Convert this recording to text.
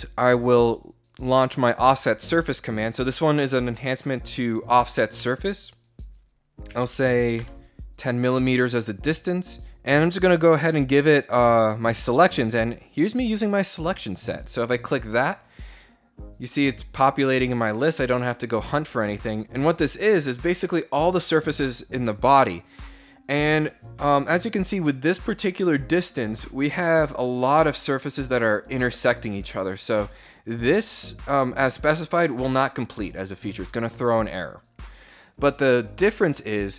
I will launch my offset surface command. So this one is an enhancement to offset surface. I'll say 10 millimeters as a distance, and I'm just gonna go ahead and give it my selections, and here's me using my selection set. So if I click that, you see it's populating in my list. I don't have to go hunt for anything. And what this is basically all the surfaces in the body. And as you can see with this particular distance, we have a lot of surfaces that are intersecting each other. So this, as specified, will not complete as a feature. It's going to throw an error. But the difference is